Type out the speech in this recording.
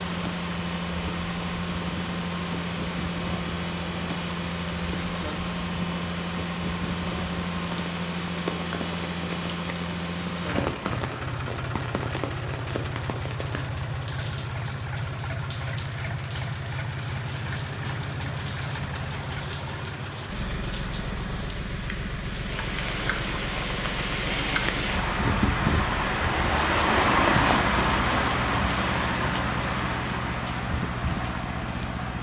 (no speech)